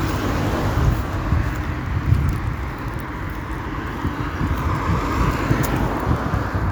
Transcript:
(no speech)